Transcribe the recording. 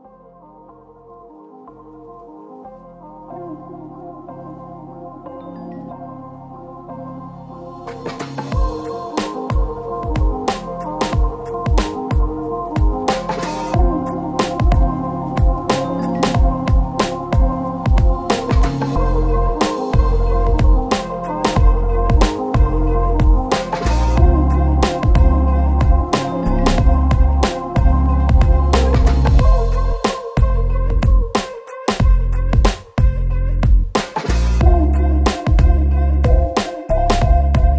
(no speech)